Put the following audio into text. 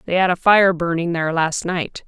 They had a fire burning there last night.